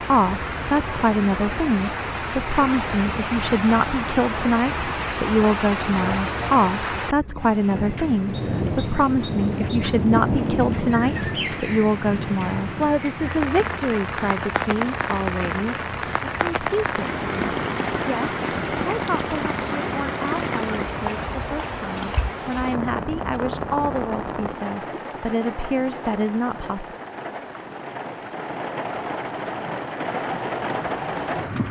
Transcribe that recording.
Ah, that's quite another thing. But promise me, if you should not be killed tonight, that you will go tomorrow. Ah, that's quite another thing. But promise me, if you should not be killed tonight, that you will go tomorrow. Why, this is a victory, cried the King, already. I can't think it. Yes, I thought perhaps you had worn out by your courage the first time. When I am happy, I wish all the world to be so, but it appears that is not possible.